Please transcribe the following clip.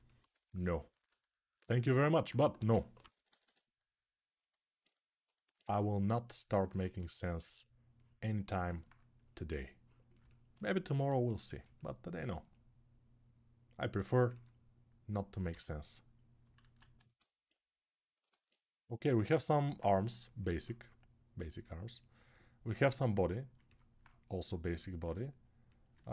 No. Thank you very much, but no. I will not start making sense anytime today. Maybe tomorrow we'll see, but today no. I prefer not to make sense. Okay, we have some arms, basic arms. We have some body, also basic body.